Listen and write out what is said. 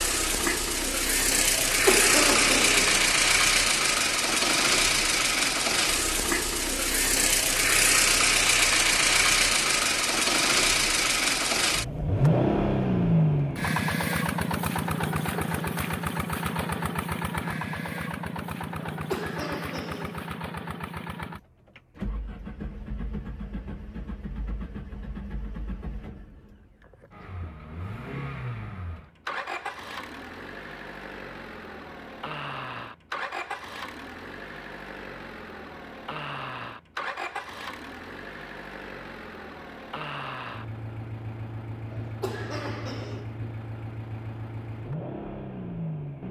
(no speech)